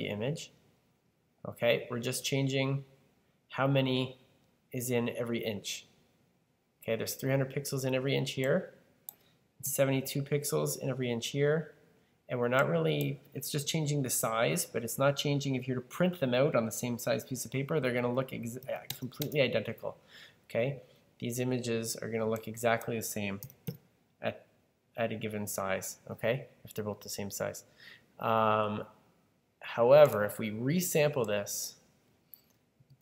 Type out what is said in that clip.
the image. Okay, we're just changing how many is in every inch. Okay, there's 300 pixels in every inch here, 72 pixels in every inch here, and we're not really, it's just changing the size, but it's not changing. If you were to print them out on the same size piece of paper, they're going to look completely identical. Okay, these images are going to look exactly the same at a given size, okay, if they're both the same size. However, if we resample this